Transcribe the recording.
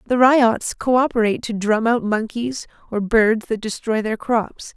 The ryots cooperate to drum out monkeys or birds that destroy their crops.